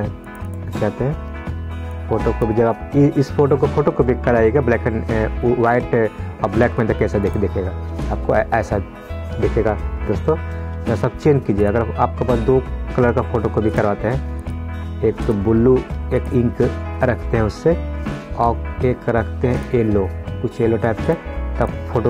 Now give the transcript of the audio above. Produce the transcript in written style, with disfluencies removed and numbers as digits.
चाहते हैं फ़ोटो को भी, जब आप इस फ़ोटो को भी कराइएगा ब्लैक एंड वाइट और ब्लैक में तो कैसा दिखेगा, आपको ऐसा दिखेगा दोस्तों। तो सब चेंज कीजिए। अगर आपके पास 2 कलर का फ़ोटो को भी करवाते हैं, एक तो ब्लू एक इंक रखते हैं उससे और एक रखते हैं येलो, कुछ येलो टाइप से, तब फोटो